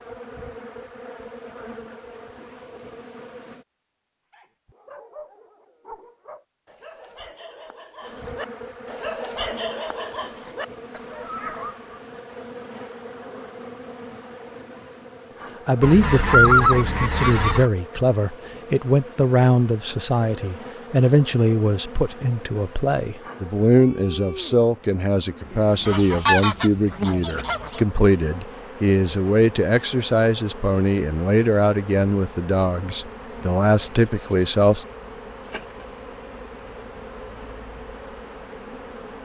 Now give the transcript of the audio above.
I believe the phrase was considered very clever. It went the round of society and eventually was put into a play. The balloon is of silk and has a capacity of 1 cubic meter. Completed. He is away to exercise his pony and later out again with the dogs. The last typically